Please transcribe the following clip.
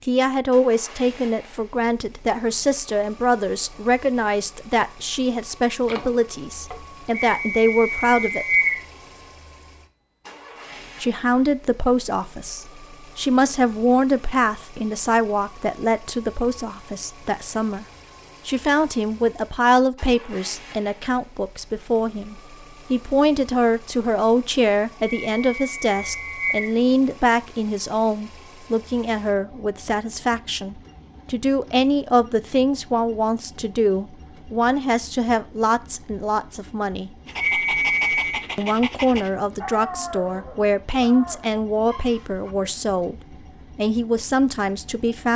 Tia had always taken it for granted that her sister and brothers recognized that she had special abilities, and that they were proud of it. She hounded the post office. She must have worn the path in the sidewalk that led to the post office that summer. She found him with a pile of papers and account books before him. He pointed her to her old chair at the end of his desk and leaned back in his own, looking at her with satisfaction. To do any of the things one wants to do, one has to have lots and lots of money. In one corner of the drugstore where paints and wallpaper were sold, and he was sometimes to be found